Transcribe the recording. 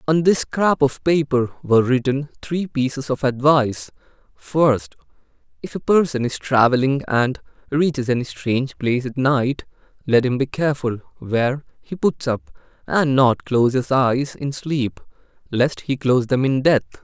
On this scrap of paper were written 3 pieces of advice. First, if a person is traveling and reaches any strange place at night, let him be careful where he puts up and not close his eyes in sleep, lest he close them in death.